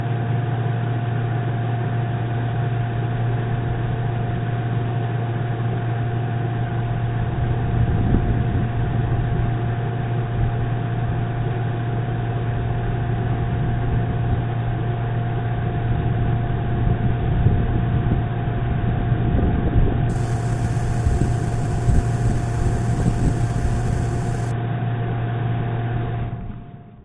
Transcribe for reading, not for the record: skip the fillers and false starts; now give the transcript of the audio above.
(no speech)